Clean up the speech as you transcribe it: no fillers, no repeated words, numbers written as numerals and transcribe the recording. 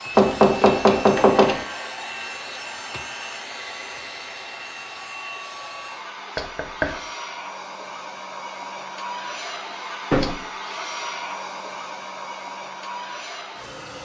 (no speech)